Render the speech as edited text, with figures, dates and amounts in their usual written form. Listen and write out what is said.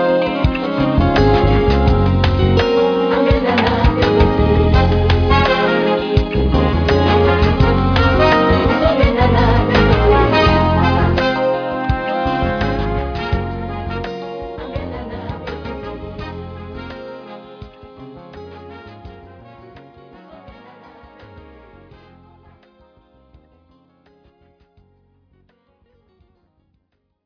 (no speech)